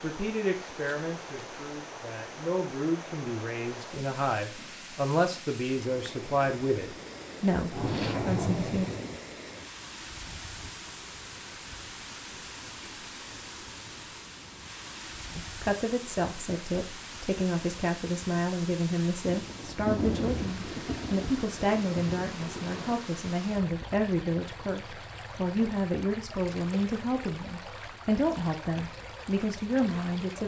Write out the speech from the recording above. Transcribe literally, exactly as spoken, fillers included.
Repeated experiments have proved that no brood can be raised in a hive unless the bees are supplied with it. No, that seems good. Cuts of itself, said Tip, taking off his cap with a smile and giving him the scythe, starve the children, and the people stagnate in darkness and are helpless in the hands of every village clerk, while you have at your disposal means of helping them. And don't help them, because to your mind it's